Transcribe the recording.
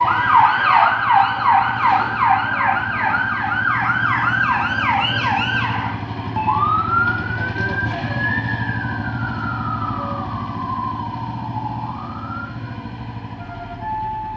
(no speech)